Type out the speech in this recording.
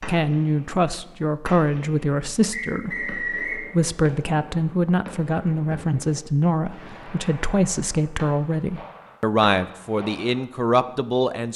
"Can you trust your courage with your sister?" whispered the captain, who had not forgotten the references to Nora, which had twice escaped her already. Arrived for the incorruptible and